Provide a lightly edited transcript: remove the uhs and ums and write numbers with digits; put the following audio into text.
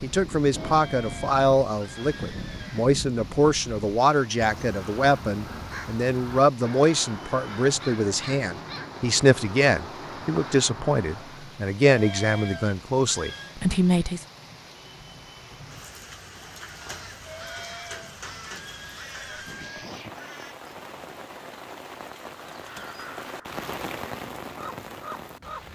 He took from his pocket a phial of liquid, moistened a portion of the water jacket of the weapon, and then rubbed the moistened part briskly with his hand. He sniffed again. He looked disappointed, and again examined the gun closely. And he made his...